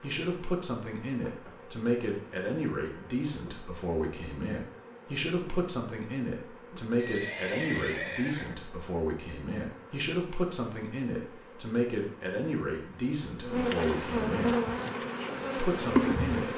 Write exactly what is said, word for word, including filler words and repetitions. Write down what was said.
He should have put something in it to make it, at any rate, decent before we came in. He should have put something in it to make it, at any rate, decent before we came in. He should have put something in it to make it, at any rate, decent before we came in. Put something in it